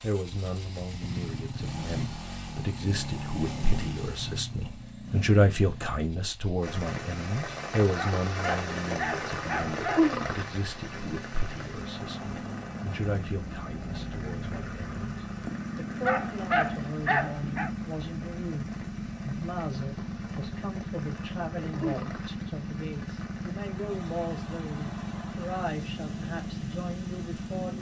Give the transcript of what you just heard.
There was none among the myriads of men that existed who would pity or assist me. And should I feel kindness towards my enemies? There was none among the myriads of men that existed who would pity or assist me. And should I feel kindness towards my enemies? The cold light of early morning was in the room, and Maser was comfortably travelling back to the gates. "You may go more slowly, for I shall perhaps join you before